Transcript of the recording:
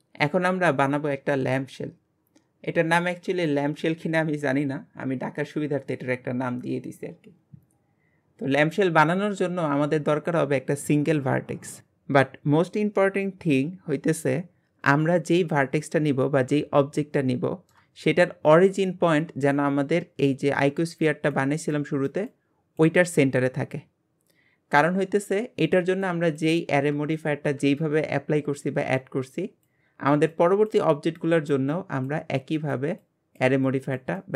এখন আমরা বানাবো একটা ল্যাম্পশেল। এটার নাম অ্যাকচুয়ালি ল্যাম্পশেল কিনা আমি জানি না, আমি ডাকার সুবিধার্থে এটার একটা নাম দিয়ে দিছি আর কি। তো ল্যাম্পশেল বানানোর জন্য আমাদের দরকার হবে একটা single vertex, but most important thing হইতেছে আমরা যেই ভার্টেক্সটা নিব বা যেই অবজেক্টটা নিব সেটার অরিজিন পয়েন্ট যেন আমাদের এই যে আইকোস্ফিয়ারটা বানিয়েছিলাম শুরুতে ওইটার সেন্টারে থাকে। কারণ হইতেছে এটার জন্য আমরা যেই অ্যারে মডিফায়ারটা যেইভাবে অ্যাপ্লাই করছি বা অ্যাড করছি আমাদের পরবর্তী অবজেক্টগুলোর জন্য আমরা একইভাবে অ্যারে মডিফায়ারটা